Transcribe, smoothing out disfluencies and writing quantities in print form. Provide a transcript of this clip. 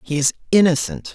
He is innocent.